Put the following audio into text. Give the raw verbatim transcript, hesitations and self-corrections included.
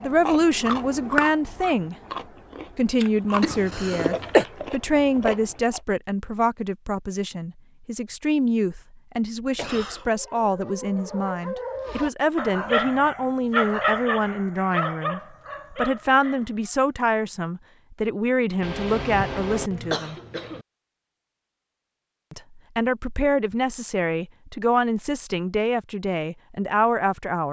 "The Revolution was a grand thing," continued Monsieur Pierre, betraying by this desperate and provocative proposition his extreme youth and his wish to express all that was in his mind. It was evident that he not only knew every one in the drawing room, but had found them to be so tiresome that it wearied him to look at or listen to them, and are prepared if necessary to go on insisting day after day and hour after hour.